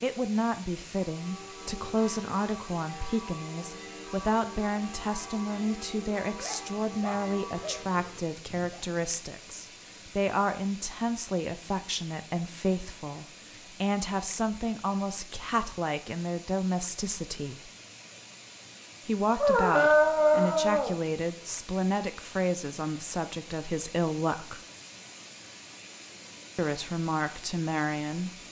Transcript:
It would not be fitting to close an article on Pekingese without bearing testimony to their extraordinarily attractive characteristics. They are intensely affectionate and faithful, and have something almost cat-like in their domesticity. He walked about and ejaculated splenetic phrases on the subject of his ill luck. Remark to Marion,